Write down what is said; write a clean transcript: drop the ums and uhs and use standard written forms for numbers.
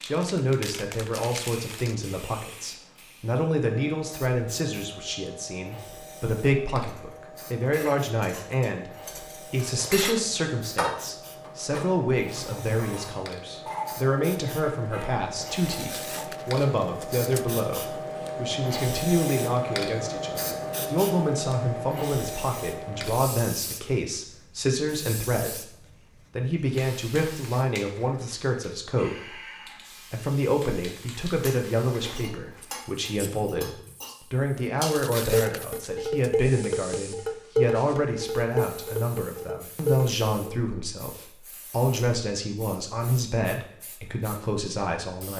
She also noticed that there were all sorts of things in the pockets. Not only the needles, thread, and scissors which she had seen, but a big pocketbook, a very large knife, and, a suspicious circumstance, several wigs of various colors. There remained to her from her past 2 teeth, one above, the other below, which she was continually knocking against each other. The old woman saw him fumble in his pocket and draw thence a case, scissors, and thread. Then he began to rip the lining of one of the skirts of his coat, and from the opening he took a bit of yellowish paper, which he unfolded. During the hour or thereabouts that he had been in the garden, he had already spread out a number of them. Valjean threw himself, all dressed as he was, on his bed, and could not close his eyes all night.